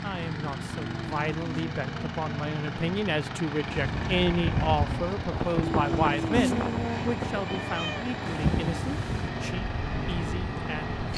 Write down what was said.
I am not so violently bent upon my own opinion as to reject any offer proposed by wise men, which shall be found equally innocent, cheap, easy, and